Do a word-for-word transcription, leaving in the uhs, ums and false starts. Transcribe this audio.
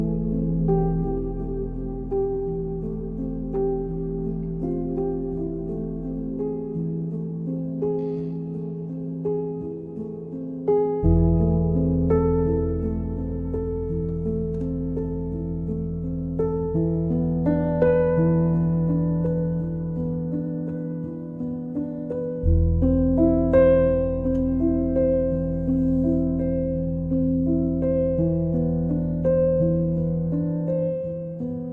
(no speech)